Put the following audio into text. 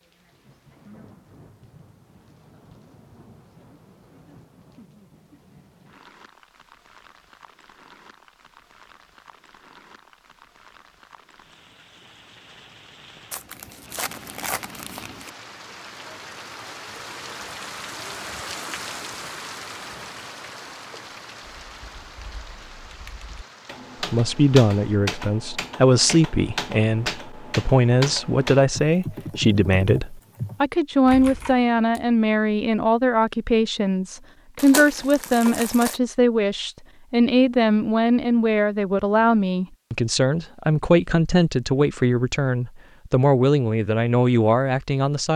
Must be done at your expense. I was sleepy, and the point is, what did I say? She demanded. I could join with Diana and Mary in all their occupations, converse with them as much as they wished, and aid them when and where they would allow me. Concerned, I'm quite contented to wait for your return, the more willingly that I know you are acting on the side